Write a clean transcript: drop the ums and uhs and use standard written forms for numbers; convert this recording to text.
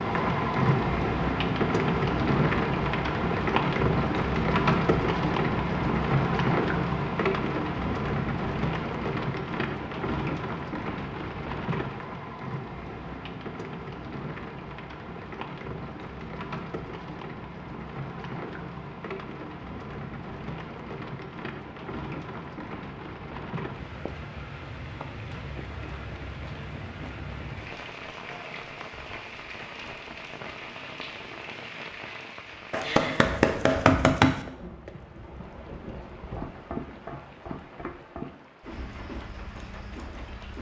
(no speech)